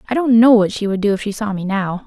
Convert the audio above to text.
I don't know what she would do if she saw me now.